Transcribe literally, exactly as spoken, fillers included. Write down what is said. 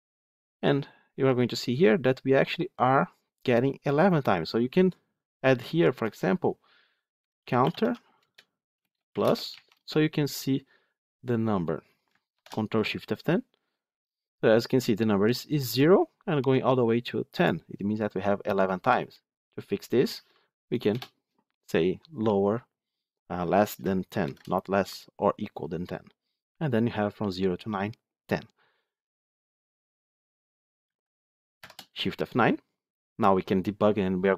And you are going to see here that we actually are getting eleven times. So you can add here, for example, counter plus, so you can see the number. Control Shift F ten. So as you can see, the number is, is zero and going all the way to ten. It means that we have eleven times. To fix this, we can say lower, uh, less than ten, not less or equal than ten. And then you have from zero to nine, ten. Shift F nine. Now we can debug and we are